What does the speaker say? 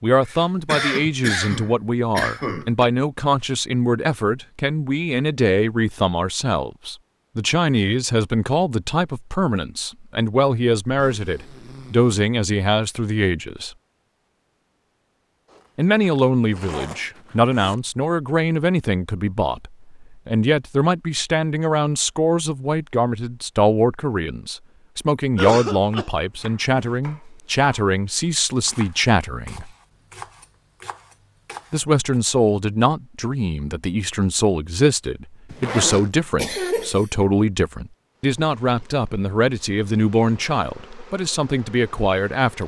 We are thumbed by the ages into what we are, and by no conscious inward effort can we in a day re-thumb ourselves. The Chinese has been called the type of permanence, and well he has merited it, dozing as he has through the ages. In many a lonely village, not an ounce nor a grain of anything could be bought, and yet there might be standing around scores of white-garmented, stalwart Koreans, smoking yard-long pipes and chattering, ceaselessly chattering. This Western soul did not dream that the Eastern soul existed. It was so different, so totally different. It is not wrapped up in the heredity of the newborn child, but is something to be acquired afterward.